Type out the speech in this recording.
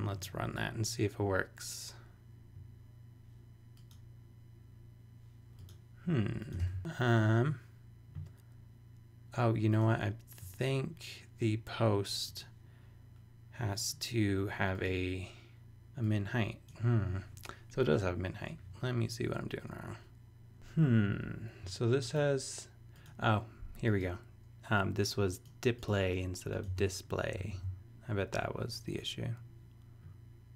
Let's run that and see if it works. Oh, you know what? I think the post has to have a min height. So it does have a min height. Let me see what I'm doing wrong. So this has, oh, here we go. This was display instead of display. I bet that was the issue.